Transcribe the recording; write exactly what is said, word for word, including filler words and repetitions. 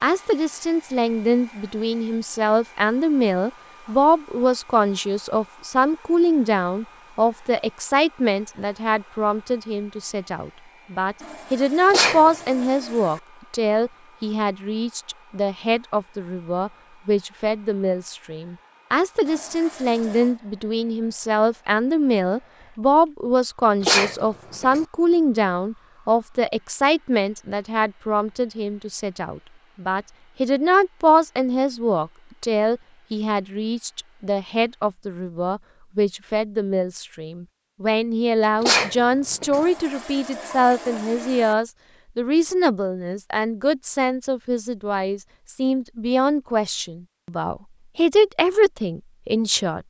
As the distance lengthened between himself and the mill, Bob was conscious of some cooling down of the excitement that had prompted him to set out, but he did not pause in his walk till he had reached the head of the river which fed the mill stream. As the distance lengthened between himself and the mill, Bob was conscious of some cooling down of the excitement that had prompted him to set out, but he did not pause in his walk till he had reached the head of the river which fed the mill stream. When he allowed John's story to repeat itself in his ears, the reasonableness and good sense of his advice seemed beyond question. Wow. He did everything, in short,